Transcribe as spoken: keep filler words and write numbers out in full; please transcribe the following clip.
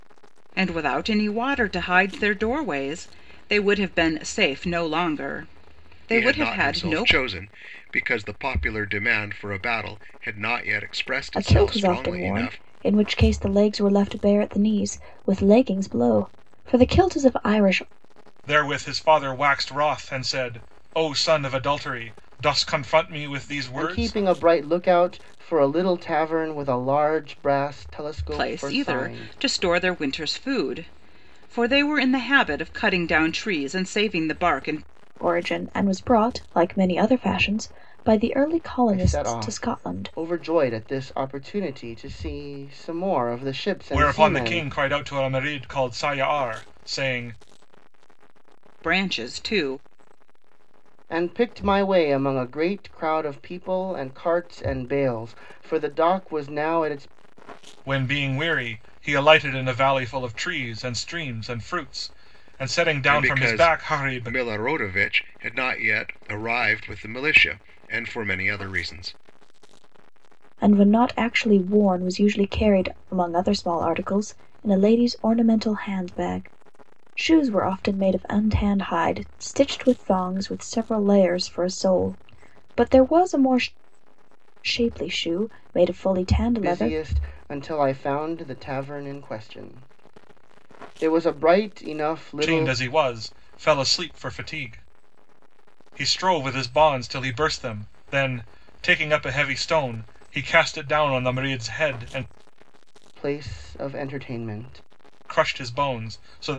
And without any water to hide their doorways, they would have been safe no longer. They he would had have not had no chosen, because the popular demand for a battle had not yet expressed itself strongly enough. In which case the legs were left bare at the knees, with leggings below. For the kilt is of Irish. Therewith his father waxed wroth, and said, O son of adultery, dost confront me with these words? And keeping a bright lookout for a little tavern with a large brass telescope place for either sign. To store their winter's food. For they were in the habit of cutting down trees and saving the bark in origin, and was brought, like many other fashions, by the early colonists to Scotland. Overjoyed at this opportunity to see some more of the ships and Whereupon seamen. The king cried out to a Marid called Sayar, saying, branches too, and picked my way among a great crowd of people and carts and bales, for the dock was now at its... When being weary, he alighted in a valley full of trees and streams and fruits, and setting down and from his back Harib Milorodovich had not yet arrived with the militia, and for many other reasons. And when not actually worn, was usually carried, among other small articles, in a lady's ornamental handbag. Shoes were often made of untanned hide, stitched with thongs with several layers for a sole. But there was a more sh shapely shoe, made of fully tanned leather. Busiest until I found the tavern in question. There was a bright enough little... Chained as he was, fell asleep for fatigue. He strove with his bonds till he burst them. Then, taking up a heavy stone, he cast it down on the Marid's head and... place of entertainment. Crushed his bones, so